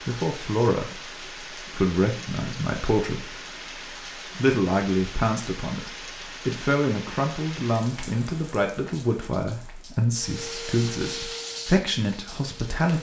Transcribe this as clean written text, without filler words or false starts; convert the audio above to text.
Before Flora could recognize my portrait, Little Ugly pounced upon it. It fell in a crumpled lump into the bright little wood fire and ceased to exist. Affectionate hospitality